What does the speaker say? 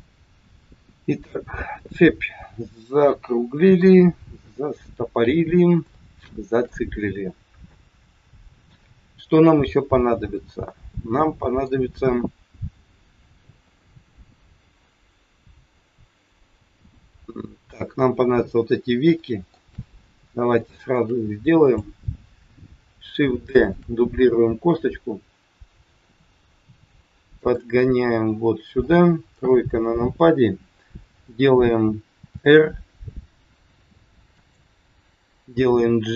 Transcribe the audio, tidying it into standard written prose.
Итак, цепь закруглили, застопорили, зациклили. Что нам еще понадобится? Нам понадобится вот эти веки. Давайте сразу их сделаем. Shift-D, дублируем косточку. Подгоняем вот сюда. Тройка на нампаде. Делаем R. Делаем G.